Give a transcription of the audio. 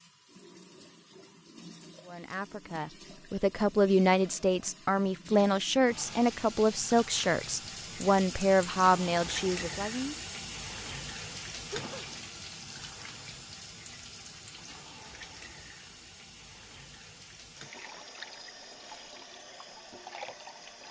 In Africa, with a couple of United States Army flannel shirts and a couple of silk shirts, one pair of hobnailed shoes with leggings.